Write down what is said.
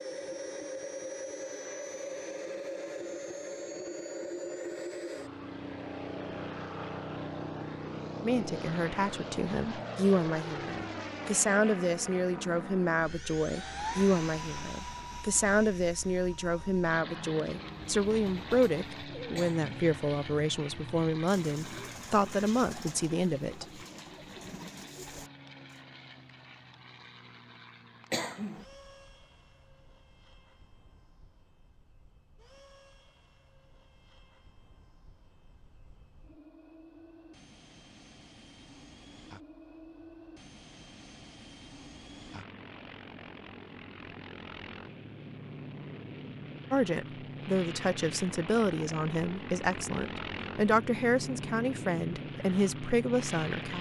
Romantic in her attachment to him. You are my hero. The sound of this nearly drove him mad with joy. You are my hero. The sound of this nearly drove him mad with joy. Sir William Brodick, when that fearful operation was performed in London, thought that a month would see the end of it. Sargent, though the touch of sensibility is on him, is excellent, and Dr. Harrison's county friend and his prig of a son are